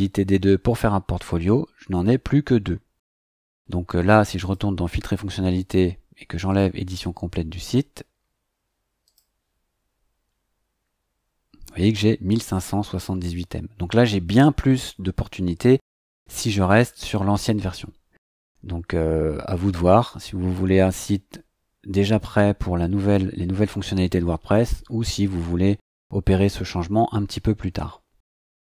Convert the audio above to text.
TD2 pour faire un portfolio, je n'en ai plus que 2. Donc là, si je retourne dans filtre et fonctionnalités et que j'enlève édition complète du site, vous voyez que j'ai 1578 thèmes. Donc là, j'ai bien plus d'opportunités si je reste sur l'ancienne version. Donc à vous de voir si vous voulez un site déjà prêt pour les nouvelles fonctionnalités de WordPress ou si vous voulez opérer ce changement un petit peu plus tard.